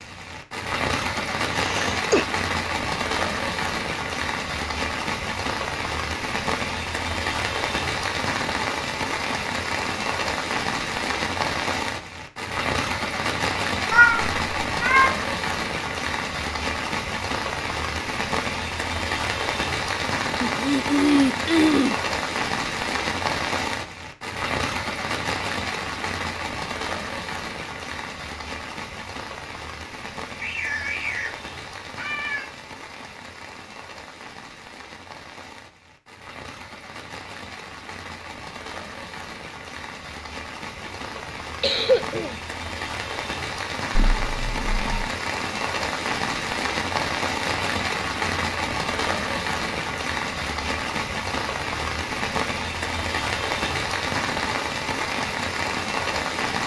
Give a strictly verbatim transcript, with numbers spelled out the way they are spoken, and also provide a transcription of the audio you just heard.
(no speech)